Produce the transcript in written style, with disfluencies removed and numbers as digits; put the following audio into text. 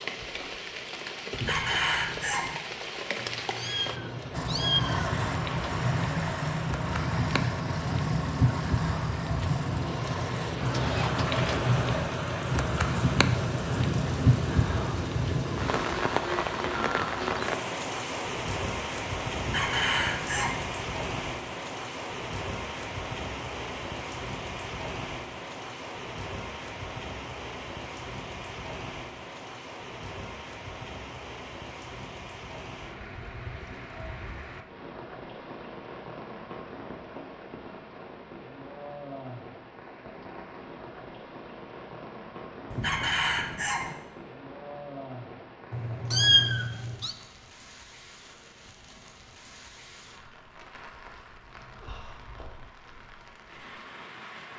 (no speech)